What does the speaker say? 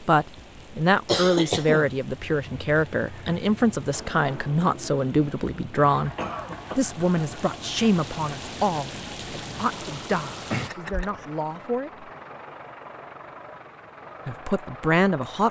But in that early severity of the Puritan character, an inference of this kind could not so indubitably be drawn. "This woman has brought shame upon us all, and ought to die. Is there not law for it? I have put the brand of a hot